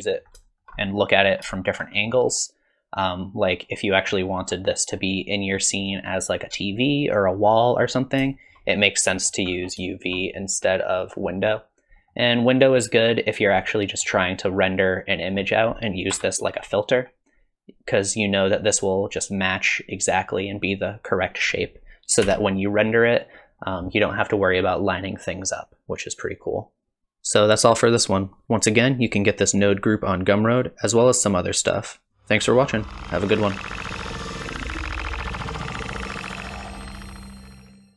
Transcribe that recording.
it and look at it from different angles. Like if you actually wanted this to be in your scene as like a TV or a wall or something, it makes sense to use UV instead of window. And window is good if you're actually just trying to render an image out and use this like a filter, because you know that this will just match exactly and be the correct shape, so that when you render it, you don't have to worry about lining things up, which is pretty cool. So that's all for this one. Once again, you can get this node group on Gumroad, as well as some other stuff. Thanks for watching. Have a good one.